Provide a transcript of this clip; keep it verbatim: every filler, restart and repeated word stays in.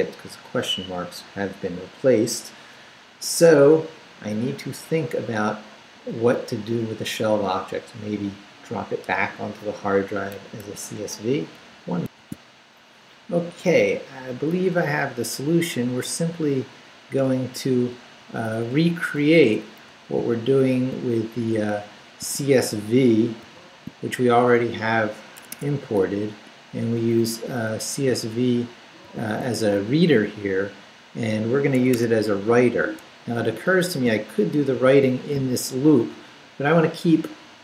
because the question marks have been replaced. So I need to think about what to do with the shelled object. Maybe drop it back onto the hard drive as a C S V. One. Okay, I believe I have the solution. We're simply going to uh, recreate what we're doing with the uh, C S V, which we already have imported, and we use uh, C S V uh, as a reader here, and we're going to use it as a writer. Now it occurs to me I could do the writing in this loop, but I want to keep